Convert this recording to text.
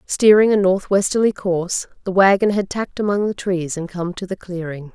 Steering a northwesterly course, the wagon had tacked among the trees and come to the clearing.